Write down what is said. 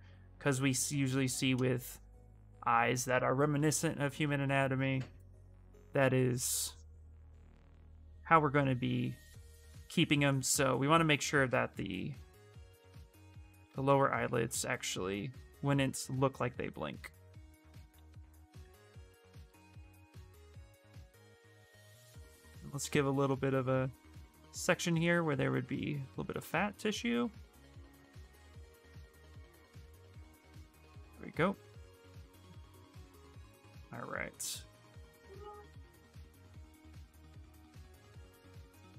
because we usually see with eyes that are reminiscent of human anatomy. That is how we're going to be keeping them. So we want to make sure that the lower eyelids actually wouldn't look like they blink. Let's give a little bit of a section here where there would be a little bit of fat tissue. There we go. All right.